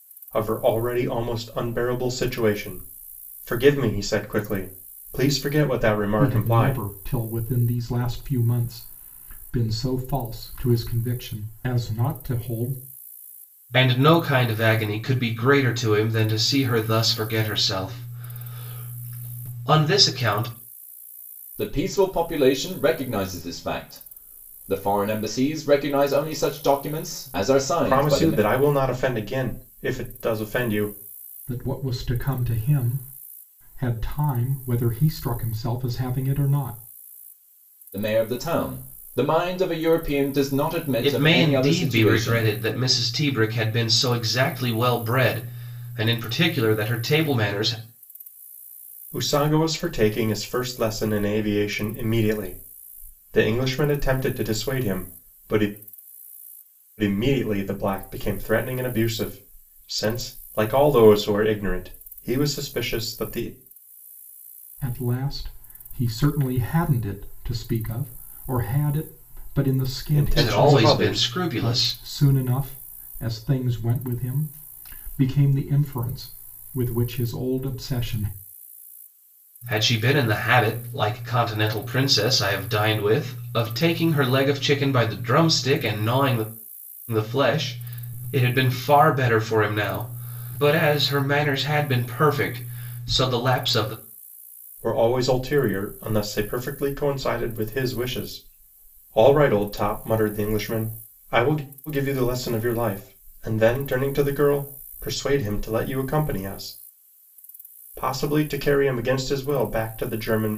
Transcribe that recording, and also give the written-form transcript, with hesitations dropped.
of her already almost unbearable situation. "Forgive me," he said quickly. "Please forget what that remark implied." He had never, till within these last few months, been so false to his conviction as not to hold. And no kind of agony could be greater to him than to see her thus forget herself. On this account, the peaceful population recognizes this fact. The foreign embassies recognize only such documents as are signed. I promise you that I will not offend again, if it does offend you. That what was to come to him had time, whether he struck himself as having it or not. The mayor of the town. The mind of a European does not admit of any other situation. It may indeed be regretted that Mrs. Tebrick had been so exactly well-bred, and in particular that her table manners... Usanga was for taking his first lesson in aviation immediately. The Englishman attempted to dissuade him, but immediately the black became threatening and abusive, since, like all those who are ignorant, he was suspicious that the... At last, he certainly hadn't it to speak of, or had it, but in the scant... Had always been scrupulous. Soon enough, as things went with him, became the inference with which his old obsession... Had she been in the habit, like a continental princess I have dined with, of taking her leg of chicken by the drumstick and gnawing the flesh, it had been far better for him now. But as her manners had been perfect, so the lapse of them were always ulterior, unless they perfectly coincided with his wishes. "All right, old top," muttered the Englishman. "I will give you the lesson of your life." And then, turning to the girl, persuade him to let you accompany us. Possibly to carry him against his will back to the German